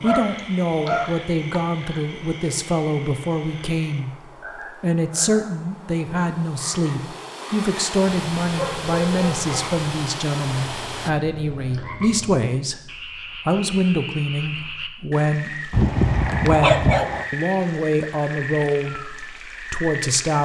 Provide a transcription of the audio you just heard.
We don't know what they've gone through with this fellow before we came, and it's certain they've had no sleep. You've extorted money by menaces from these gentlemen, at any rate. Leastways, I was window cleaning when, well, a long way on the road towards establishment.